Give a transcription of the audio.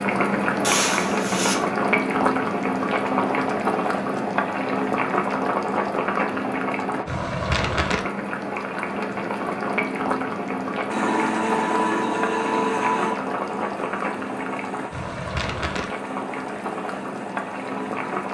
(no speech)